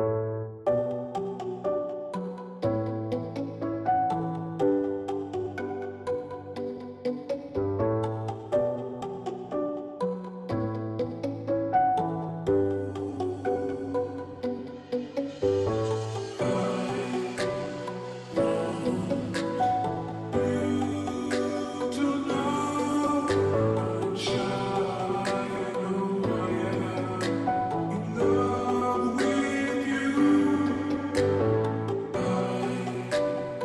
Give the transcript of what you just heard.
(no speech)